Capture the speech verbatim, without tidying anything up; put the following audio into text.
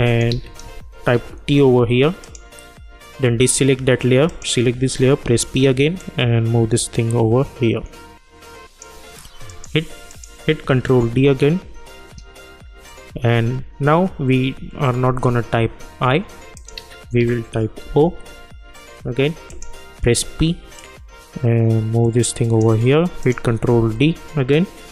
and type T over here, then deselect that layer, select this layer, press P again and move this thing over here. Hit hit Control D again, and now we are not gonna type I, we will type O again, press P and move this thing over here, hit Control D again,